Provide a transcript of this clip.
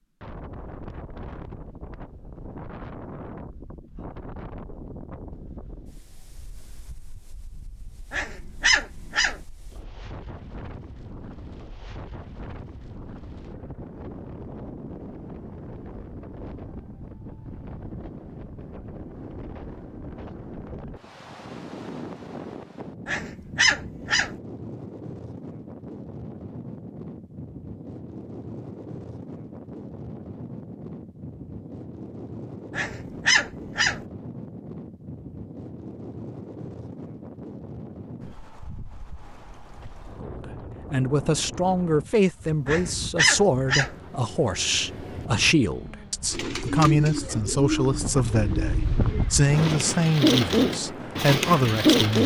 And with a stronger faith embrace a sword, a horse, a shield. The communists and socialists of that day, seeing the same evils, had other explanations.